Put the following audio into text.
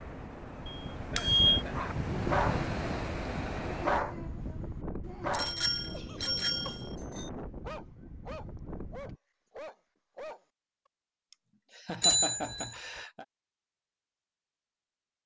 (no speech)